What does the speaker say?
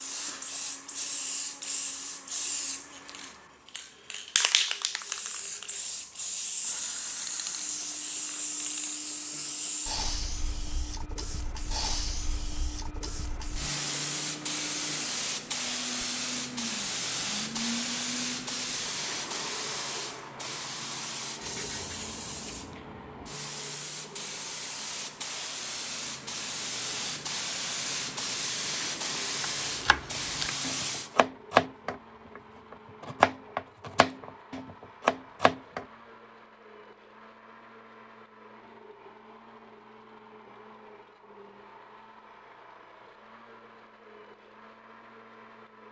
(no speech)